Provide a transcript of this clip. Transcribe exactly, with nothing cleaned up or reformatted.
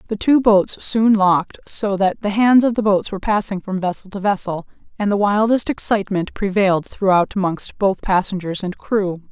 The two boats soon locked, so that the hands of the boats were passing from vessel to vessel, and the wildest excitement prevailed throughout amongst both passengers and crew.